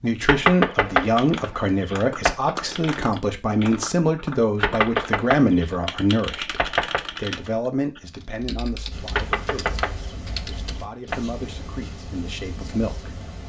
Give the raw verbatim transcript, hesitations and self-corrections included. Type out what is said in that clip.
Nutrition of the young of Carnivora is obviously accomplished by means similar to those by which the Graminivora are nourished. Their development is dependent on the supply of the fluid, which the body of the mother secretes in the shape of milk.